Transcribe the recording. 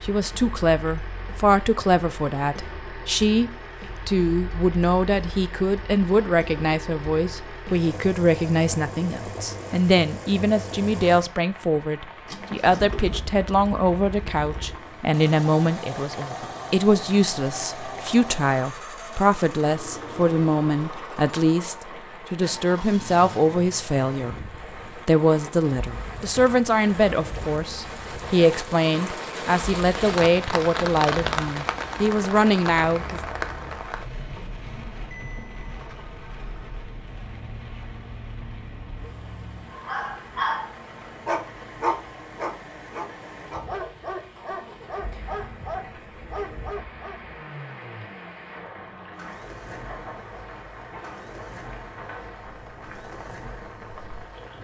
She was too clever, far too clever for that. She, too, would know that he could and would recognize her voice where he could recognize nothing else. And then, even as Jimmie Dale sprang forward, the other pitched headlong over the couch, and in a moment it was over. It was useless, futile, profitless, for the moment, at least, to disturb himself over his failure. There was the letter. "The servants are in bed, of course," he explained, as he led the way toward the lighted room. He was running now.